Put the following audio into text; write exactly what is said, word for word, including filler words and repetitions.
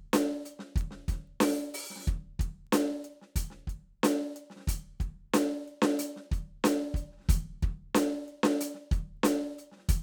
(no speech)